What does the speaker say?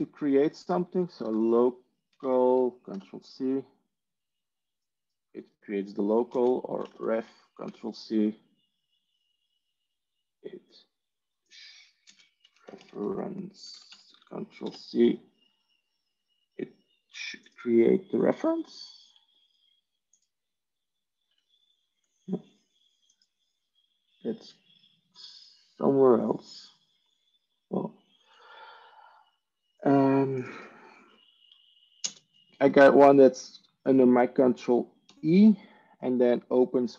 to create something. So local, Control C. It creates the local, or ref, Control C. It reference, Control C. It should create the reference. It's somewhere else. Well, I got one that's under my Control E and then opens